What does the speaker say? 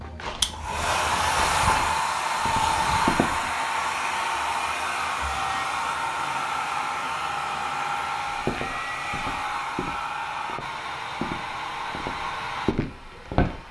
(no speech)